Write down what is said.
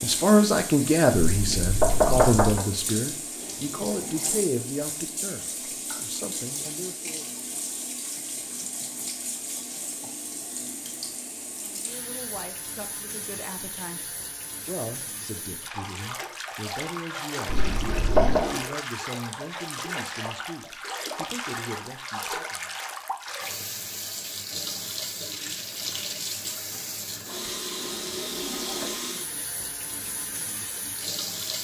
As far as I can gather, he said, calling of the spirit, you call it decay of the optic nerve, or something, and therefore... Your little wife supped with a good appetite. Well, said Dick, you're better as you are. He led to some drunken beast in the street. He think that he had rescued something.